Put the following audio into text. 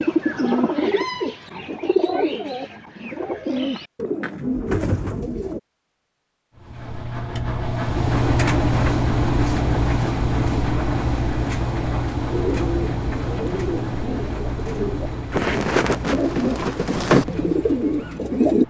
(no speech)